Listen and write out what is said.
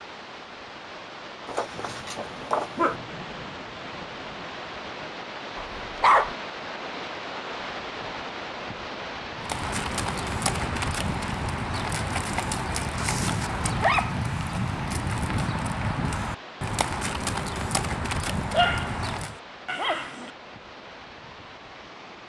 (no speech)